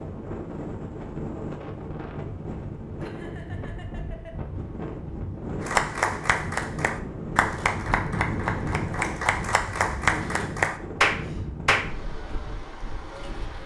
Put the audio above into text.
(no speech)